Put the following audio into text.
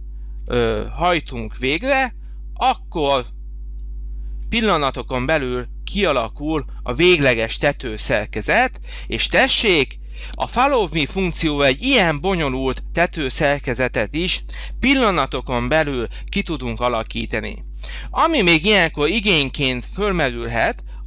hajtunk végre, akkor pillanatokon belül kialakul a végleges tetőszerkezet, és tessék, a Follow Me funkcióval egy ilyen bonyolult tetőszerkezetet is pillanatokon belül ki tudunk alakítani. Ami még ilyenkor igényként fölmerülhet,